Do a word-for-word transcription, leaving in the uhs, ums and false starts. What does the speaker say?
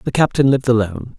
The captain lived alone.